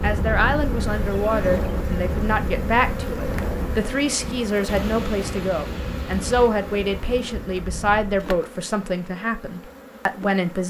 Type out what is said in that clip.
As their island was underwater, and they could not get back to it, the three skeezers had no place to go, and so had waited patiently beside their boat for something to happen. When in position,